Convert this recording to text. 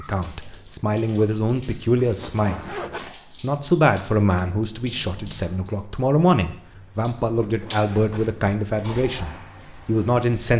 Count, smiling with his own peculiar smile. "Not so bad for a man who's to be shot at 7 o'clock tomorrow morning." Vampa looked at Albert with a kind of admiration. He was not insensible.